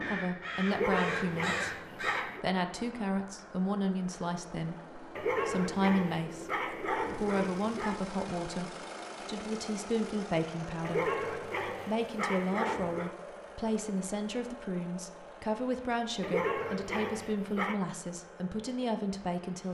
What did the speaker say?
Cover and let brown a few minutes. Then add 2 carrots and 1 onion sliced thin, some thyme and mace. Pour over 1 cup of hot water, stirred with a teaspoonful of baking powder. Make into a large roll, place in the centre of the prunes, cover with brown sugar and a tablespoonful of molasses and put in the oven to bake until